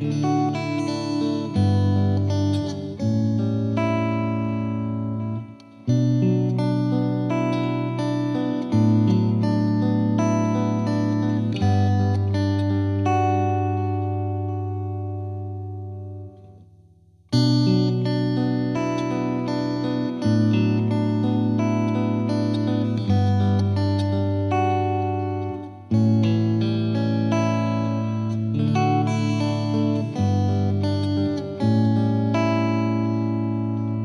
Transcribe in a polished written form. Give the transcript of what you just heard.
(no speech)